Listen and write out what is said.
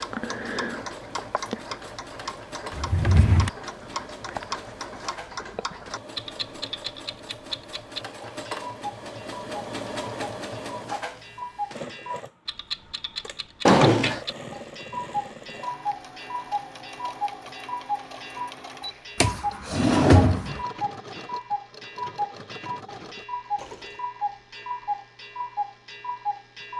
(no speech)